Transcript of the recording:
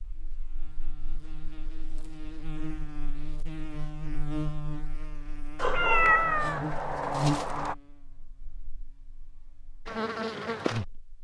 (no speech)